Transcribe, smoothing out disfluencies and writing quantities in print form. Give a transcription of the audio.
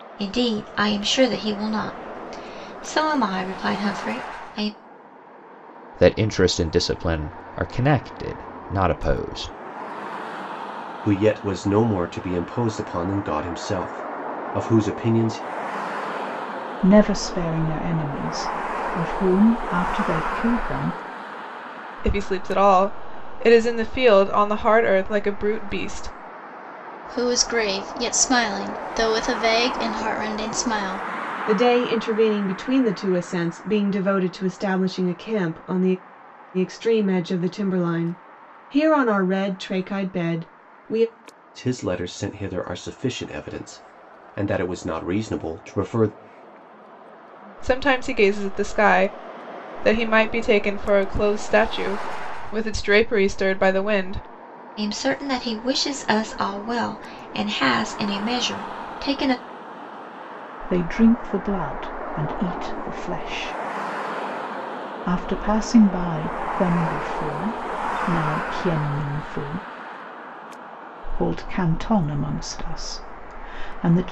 Indeed, I am sure that he will not. So am I, replied Humphrey. That interest and discipline are connected, not opposed. Who yet was no more to be imposed upon than God himself, of whose opinions, never sparing their enemies, of whom, after they've killed them, if he sleeps at all, it is in the field on the hard earth like a brute beast. Who is grave, yet smiling, though with a vague and heartrending smile. The day intervening between the two ascents being devoted to establishing a camp on the extreme edge of the timberline. Here on our red trachyte bed, his letters sent hither are sufficient evidence, and that it was not reasonable to prefer. Sometimes he gazes at the sky, that he might be taken for a closed statue, with its drapery stirred by the wind. I am certain that he wishes us all well, and has, in a measure, taken a... They drink the blood and eat the flesh. After passing by Quenbufu, now Qianmingfu, called Canton amongst us, and the